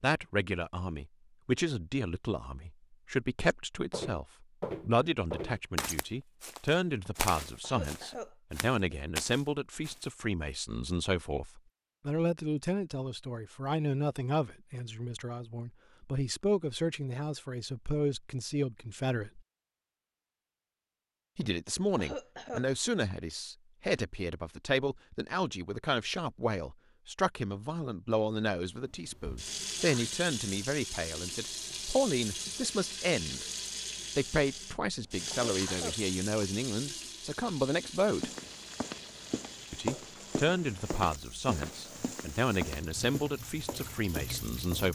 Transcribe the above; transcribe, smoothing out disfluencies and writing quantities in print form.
That regular army, which is a dear little army, should be kept to itself, blooded on detachment duty, turned into the paths of science, and now and again assembled at feasts of Freemasons and so forth. Better let the lieutenant tell the story, for I know nothing of it, answered Mr. Osborne, but he spoke of searching the house for a supposed concealed Confederate. He did it this morning, and no sooner had his head appeared above the table than Algy, with a kind of sharp wail, struck him a violent blow on the nose with a teaspoon. Then he turned to me very pale and said, "Pauline, this must end. They pay twice as big salaries over here, you know, as in England, so come by the next boat." Turned into the paths of science, and now and again assembled at feasts of Freemasons and so forth.